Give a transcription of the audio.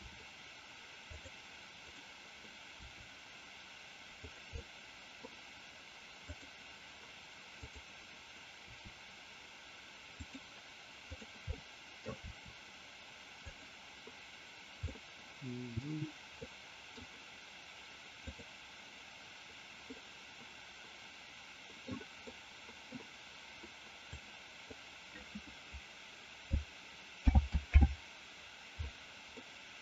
(no speech)